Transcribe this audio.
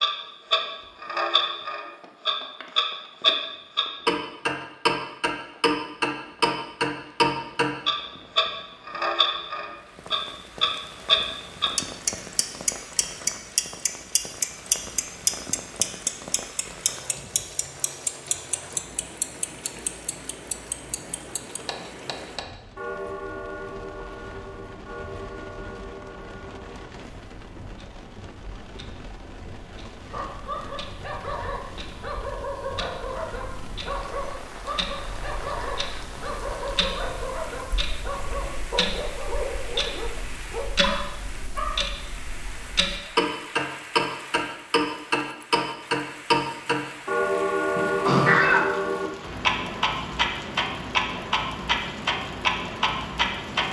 (no speech)